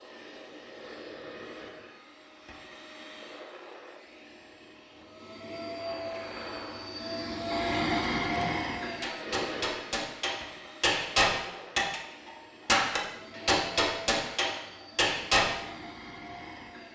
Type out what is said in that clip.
(no speech)